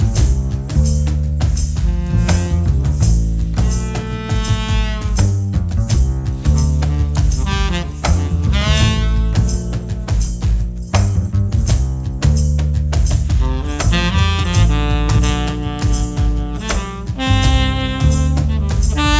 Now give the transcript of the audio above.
(no speech)